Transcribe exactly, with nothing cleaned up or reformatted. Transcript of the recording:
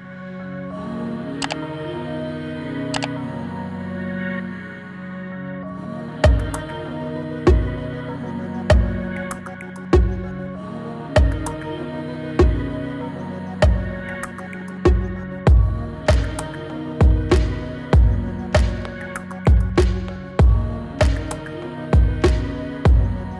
(no speech)